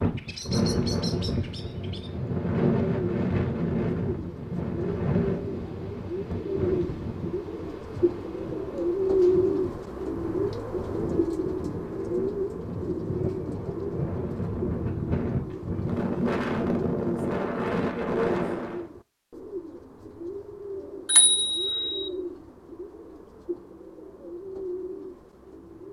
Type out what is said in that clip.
(no speech)